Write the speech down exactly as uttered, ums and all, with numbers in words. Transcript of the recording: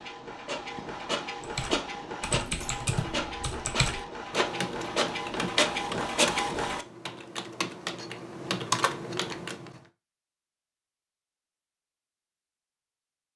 (no speech)